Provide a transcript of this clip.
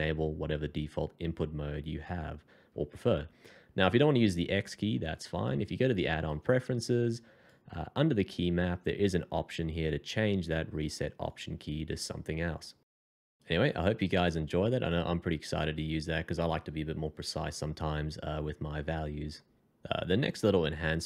enable whatever default input mode you have or prefer. Now, if you don't want to use the X key, that's fine. If you go to the add-on preferences, under the key map, there is an option here to change that reset option key to something else. Anyway, I hope you guys enjoy that. I know I'm pretty excited to use that because I like to be a bit more precise sometimes with my values. The next little enhancement